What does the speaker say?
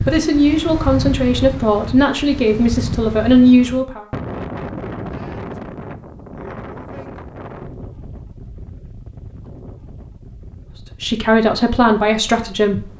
But this unusual concentration of thought naturally gave Mrs. Tulliver an unusual power. She carried out her plan by a stratagem.